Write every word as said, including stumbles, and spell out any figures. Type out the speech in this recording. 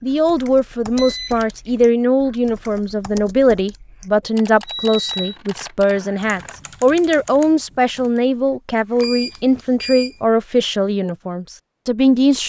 The old were for the most part either in old uniforms of the nobility, buttoned up closely with spurs and hats, or in their own special naval, cavalry, infantry, or official uniforms. Sabine